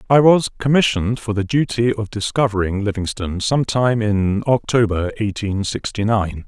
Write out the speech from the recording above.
I was commissioned for the duty of discovering Livingstone sometime in October 1869.